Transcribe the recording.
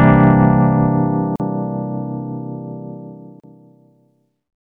(no speech)